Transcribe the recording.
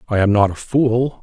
I am not a fool.